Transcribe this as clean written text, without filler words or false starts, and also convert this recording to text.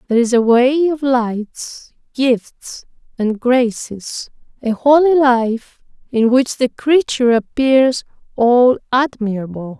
There is a way of lights, gifts, and graces, a holy life in which the creature appears all admirable.